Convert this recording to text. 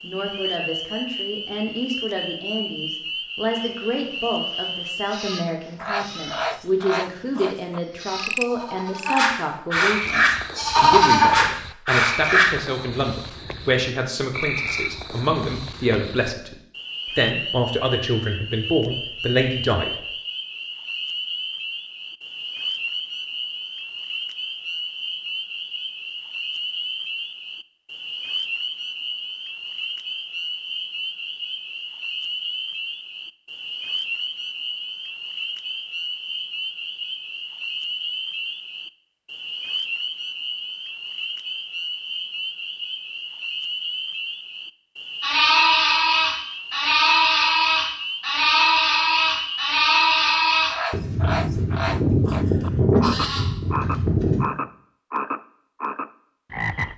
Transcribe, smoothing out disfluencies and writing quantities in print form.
Northward of this country and eastward of the Andes lies the great bulk of the South American continent, which is included in the tropical and the subtropical regions. She did leave Paris and established herself in London, where she had some acquaintances, among them the Earl of Blessington. Then, after other children had been born, the lady died.